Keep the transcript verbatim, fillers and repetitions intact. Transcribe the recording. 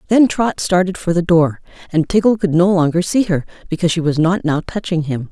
Then Trot started for the door, and Tiggle could no longer see her because she was not now touching him.